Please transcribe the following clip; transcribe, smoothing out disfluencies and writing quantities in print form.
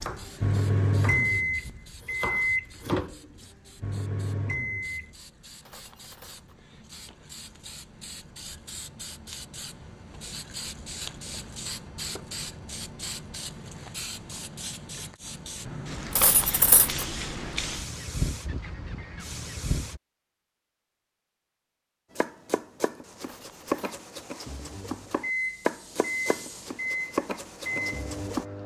(no speech)